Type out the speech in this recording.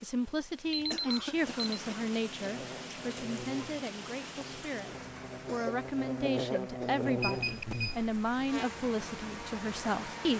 The simplicity and cheerfulness of her nature, her contented and grateful spirit, were a recommendation to everybody and a mine of felicity to herself.